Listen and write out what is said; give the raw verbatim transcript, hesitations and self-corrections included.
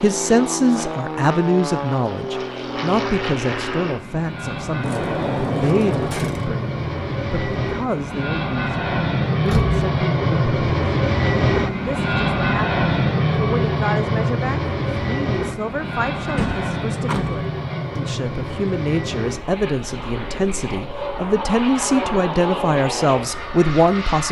His senses are avenues of knowledge, not because external facts are somehow conveyed into the brain, but because they are used for accepting the brain. This is just what happened. For when he got his measure back, three new silver, five shilling pieces were sticking to it. The relationship of human nature is evidence of the intensity of the tendency to identify ourselves with one possibility.